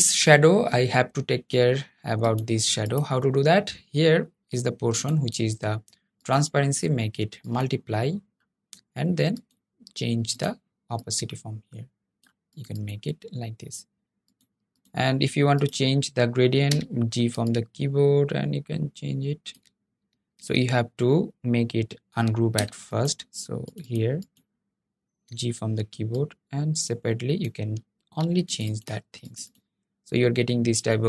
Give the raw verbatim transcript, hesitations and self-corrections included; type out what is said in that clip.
shadow, I have to take care about this shadow. How to do that? Here is the portion which is the transparency, make it multiply and then change the opacity from here. You can make it like this. And if you want to change the gradient, G from the keyboard and you can change it. So you have to make it ungroup at first. So here G from the keyboard and separately you can only change that things. So you're getting this type of